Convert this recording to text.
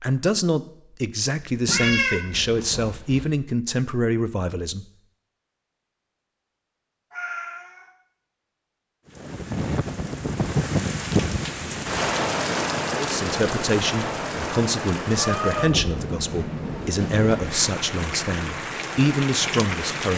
And does not exactly the same thing show itself even in contemporary revivalism? False interpretation and consequent misapprehension of the gospel is an error of such long standing. Even the strongest current